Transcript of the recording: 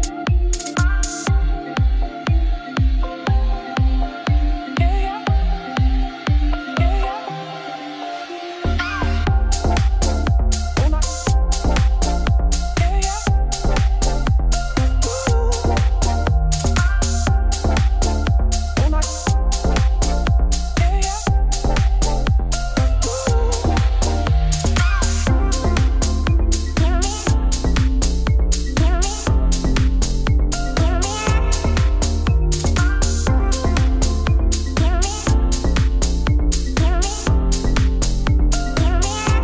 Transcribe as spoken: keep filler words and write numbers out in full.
(no speech)